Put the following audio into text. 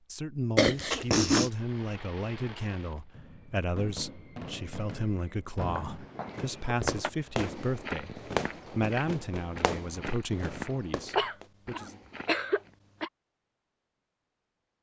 certain moments she beheld him like a lighted candle. At others she felt him like a claw. Just past his 50th birthday, Madame Thénardier was approaching her 40s, which is